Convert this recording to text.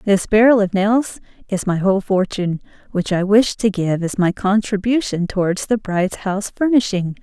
This barrel of nails is my whole fortune, which I wish to give as my contribution towards the bride's house furnishing.